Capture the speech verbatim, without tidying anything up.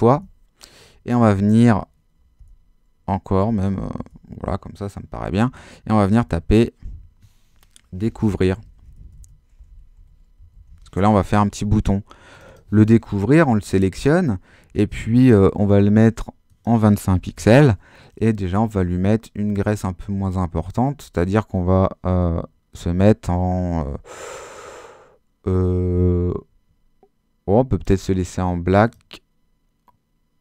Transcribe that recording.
poids. Et on va venir encore même, euh, voilà, comme ça, ça me paraît bien. Et on va venir taper découvrir. Parce que là, on va faire un petit bouton. Le découvrir, on le sélectionne. Et puis, euh, on va le mettre en vingt-cinq pixels. Et déjà, on va lui mettre une graisse un peu moins importante. C'est-à-dire qu'on va euh, se mettre en... Euh, euh, oh, on peut peut-être se laisser en black.